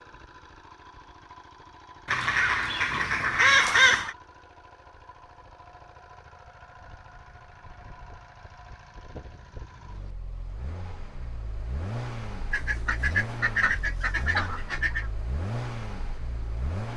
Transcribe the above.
(no speech)